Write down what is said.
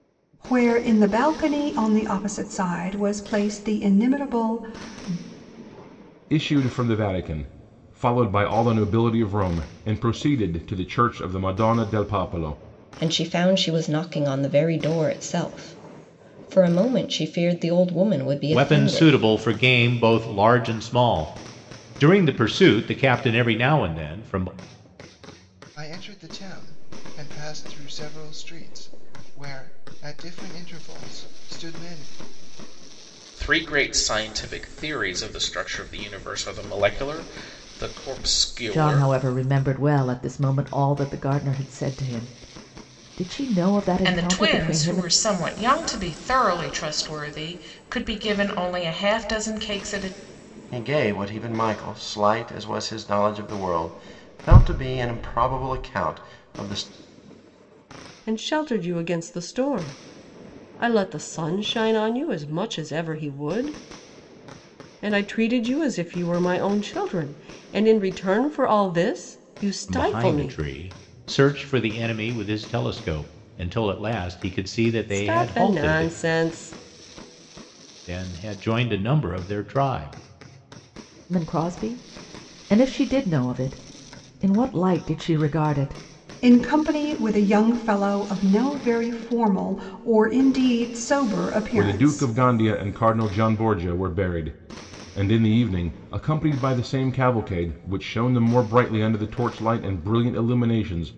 where in the balcony on the opposite side was placed the inimitable issued from the Vatican, followed by all the nobility of Rome, and proceeded to the church of the Madonna del Popolo. And she found she was knocking on the very door itself. For a moment she feared the old woman would be offended. Weapons suitable for game both large and small. During the pursuit, the captain every now and then I entered the town and passed through several streets, where, at different intervals, stood men. 3 great scientific theories of the structure of the universe are the molecular, the corpuscular... John, however, remembered well at this moment all that the gardener had said to him. Did she know of that encounter between him? And the twins, who were somewhat young to be thoroughly trustworthy, could be given only a half-dozen cakes at a... He gave what even Michael, slight as was his knowledge of the world, felt to be an improbable account of the... And sheltered you against the storm. I let the sun shine on you as much as ever he would. And I treated you as if you were my own children. And in return for all this, you stifle me. Behind the tree, searched for the enemy with his telescope, until at last he could see that they had halted. Stop the nonsense. And had joined a number of their tribe. And Crosby? And if she did know of it, in what light did she regard it? In company with a young fellow of no very formal or indeed sober appearance. Where the Duke of Gandia and Cardinal John Borgia were buried, and in the evening, accompanied by the same cavalcade, which shone the more brightly under the torchlight and brilliant illuminations